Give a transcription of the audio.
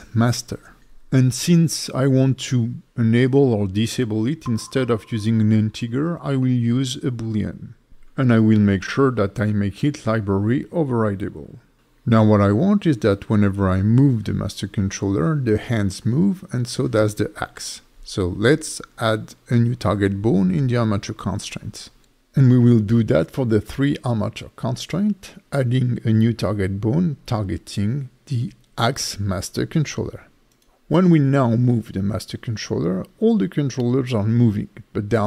master. And since I want to enable or disable it, instead of using an integer, I will use a boolean. And I will make sure that I make it library overridable. Now what I want is that whenever I move the master controller, the hands move, and so does the axe. So let's add a new target bone in the armature constraints. And we will do that for the 3 armature constraint, adding a new target bone targeting the axe master controller. When we now move the master controller, all the controllers are moving, but they are